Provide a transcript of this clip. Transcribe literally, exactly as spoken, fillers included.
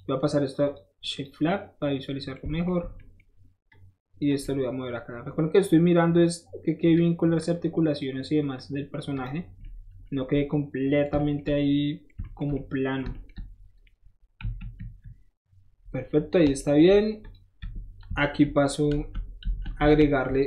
Voy a pasar esto a Shape Flat para visualizarlo mejor. Y esto lo voy a mover acá. Recuerden que estoy mirando es que quede bien con las articulaciones y demás del personaje. No quede completamente ahí como plano. Perfecto, ahí está bien. Aquí paso a agregarle